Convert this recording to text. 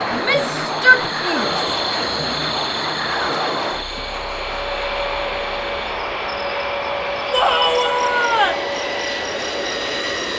Mr. Beast.